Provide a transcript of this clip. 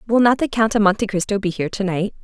Will not the Count of Monte Cristo be here tonight?